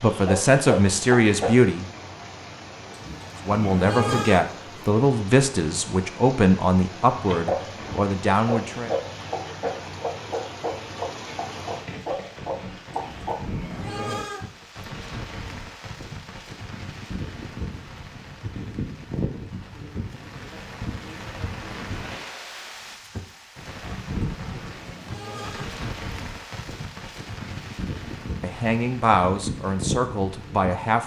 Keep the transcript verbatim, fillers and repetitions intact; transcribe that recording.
but for the sense of mysterious beauty. One will never forget the little vistas which open on the upward or the downward trail. Hanging boughs are encircled by a half